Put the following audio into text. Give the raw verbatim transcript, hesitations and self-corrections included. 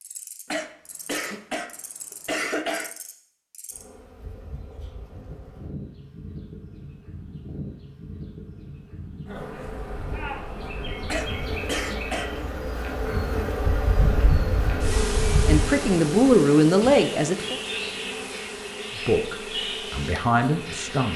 And pricking the Boolaroo in the leg as it falls. Book, and behind it, stone.